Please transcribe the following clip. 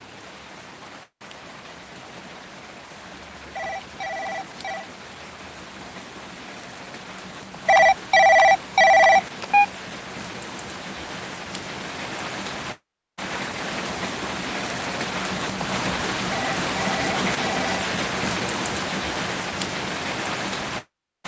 (no speech)